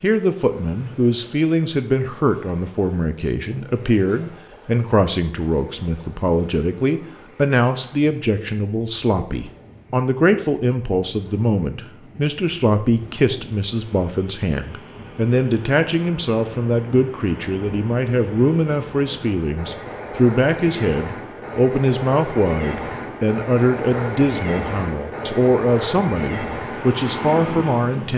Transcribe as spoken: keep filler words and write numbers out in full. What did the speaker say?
Here the footman, whose feelings had been hurt on the former occasion, appeared, and crossing to Rokesmith apologetically, announced the objectionable Sloppy. On the grateful impulse of the moment, Mister Sloppy kissed Missus Boffin's hand, and then detaching himself from that good creature that he might have room enough for his feelings, threw back his head, opened his mouth wide, and uttered a dismal howl, or of somebody, which is far from our intent.